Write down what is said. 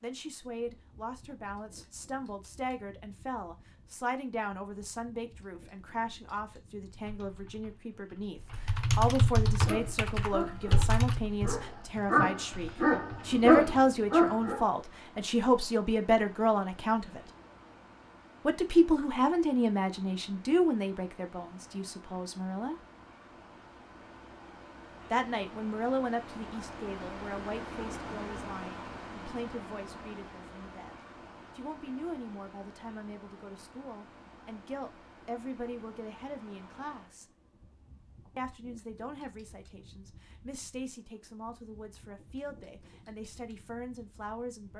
Then she swayed, lost her balance, stumbled, staggered, and fell, sliding down over the sun-baked roof and crashing off it through the tangle of Virginia creeper beneath, all before the dismayed circle below could give a simultaneous, terrified shriek. She never tells you it's your own fault, and she hopes you'll be a better girl on account of it. What do people who haven't any imagination do when they break their bones, do you suppose, Marilla? That night, when Marilla went up to the east gable, where a white-faced girl was lying, a plaintive voice greeted her from the bed. She won't be new anymore by the time I'm able to go to school, and Gil, everybody will get ahead of me in class. Afternoons they don't have recitations. Miss Stacy takes them all to the woods for a field day, and they study ferns and flowers and birds.